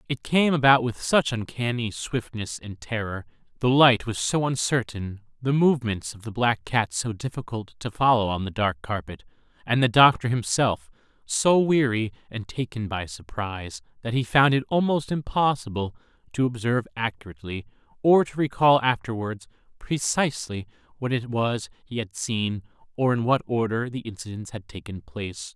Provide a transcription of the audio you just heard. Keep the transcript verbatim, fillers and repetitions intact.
It came about with such uncanny swiftness and terror, the light was so uncertain, the movements of the black cat so difficult to follow on the dark carpet, and the doctor himself so weary and taken by surprise that he found it almost impossible to observe accurately or to recall afterwards precisely what it was he had seen or in what order the incidents had taken place.